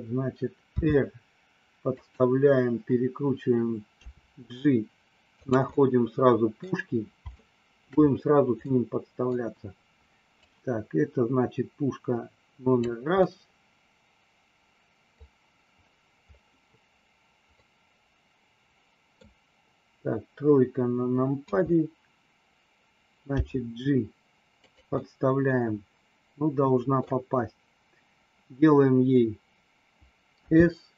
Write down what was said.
Значит, R подставляем, перекручиваем G, находим сразу пушки, будем сразу к ним подставляться. Так, это значит пушка номер 1. Так, тройка на нампаде. Значит, G подставляем. Ну, должна попасть. Делаем ей S.